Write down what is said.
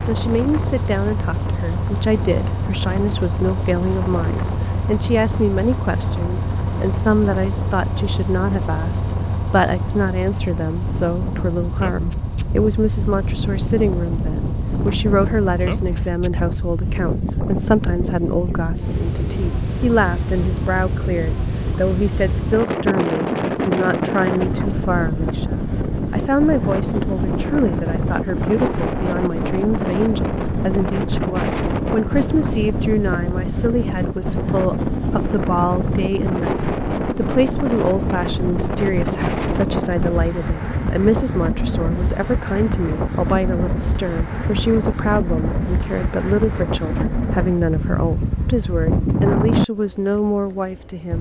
So she made me sit down and talk to her, which I did, for shyness was no failing of mine, and she asked me many questions, and some that I thought she should not have asked, but I could not answer them, so 'twere little harm. It was Mrs. Montressor's sitting room then, where she wrote her letters and examined household accounts, and sometimes had an old gossip in to tea. He laughed, and his brow cleared, though he said still sternly, "Do not try me too far, Alicia." I found my voice and told her truly that I thought her beautiful beyond my dreams of angels, as indeed she was. When Christmas Eve drew nigh, my silly head was full of the ball day and night. The place was an old-fashioned, mysterious house, such as I delighted in, and Mrs. Montresor was ever kind to me, albeit a little stern, for she was a proud woman, and cared but little for children, having none of her own. His word, and Alicia was no more wife to him